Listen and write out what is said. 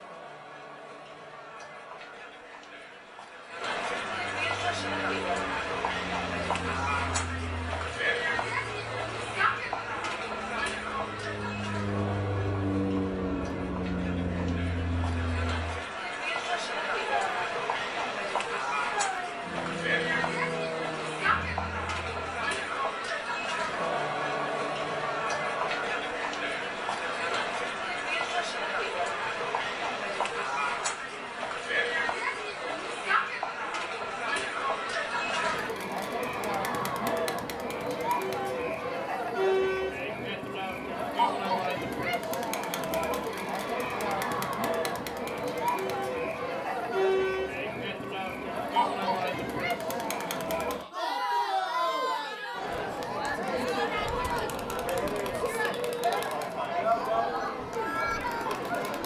(no speech)